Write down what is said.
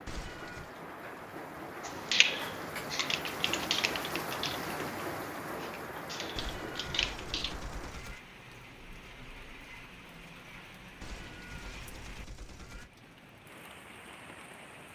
(no speech)